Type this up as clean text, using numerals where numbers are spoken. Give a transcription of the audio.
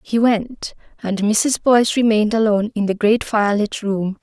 He went, and Mrs. Boyce remained alone in the great firelit room,